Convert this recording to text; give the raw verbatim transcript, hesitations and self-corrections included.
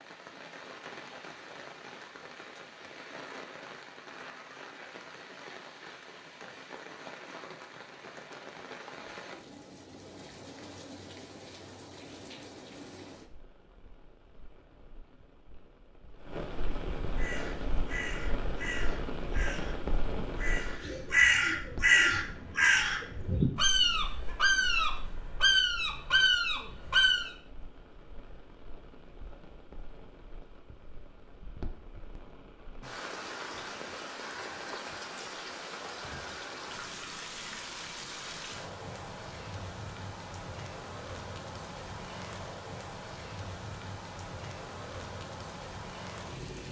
(no speech)